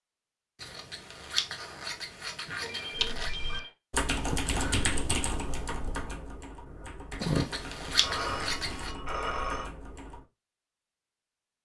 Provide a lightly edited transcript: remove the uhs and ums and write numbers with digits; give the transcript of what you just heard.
(no speech)